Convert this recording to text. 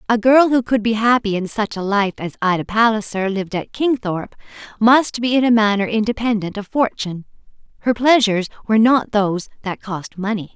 A girl who could be happy in such a life as Ida Palliser lived at Kingthorpe must be in a manner independent of fortune. Her pleasures were not those that cost money.